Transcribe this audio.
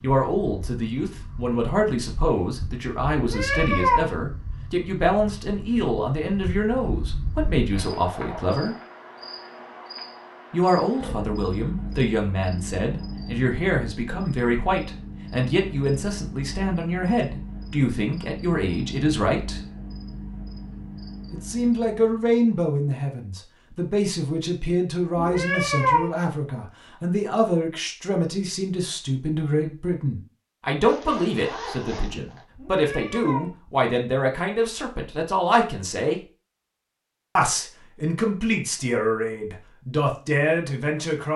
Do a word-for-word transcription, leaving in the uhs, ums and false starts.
You are old, said the youth. One would hardly suppose that your eye was as steady as ever, yet you balanced an eel on the end of your nose. What made you so awfully clever? You are old, Father William, the young man said, and your hair has become very white, and yet you incessantly stand on your head. Do you think, at your age, it is right? It seemed like a rainbow in the heavens, the base of which appeared to rise in the centre of Africa, and the other extremity seemed to stoop into Great Britain. I don't believe it, said the pigeon. But if they do, why then they're a kind of serpent, that's all I can say. Us, in complete steerade, doth dare to venture across